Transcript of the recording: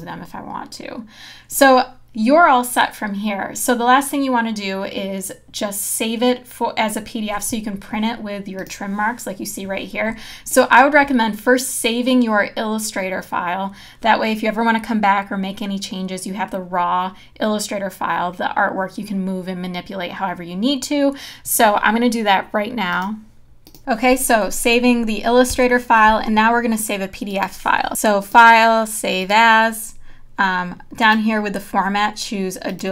them if I want to. So you're all set from here. So the last thing you want to do is just save it as a PDF so you can print it with your trim marks like you see right here. So I would recommend first saving your Illustrator file. That way, if you ever want to come back or make any changes, you have the raw Illustrator file of the artwork you can move and manipulate however you need to. So I'm going to do that right now. Okay, so saving the Illustrator file, and now we're going to save a PDF file. So File, Save As. Down here with the format, choose Adobe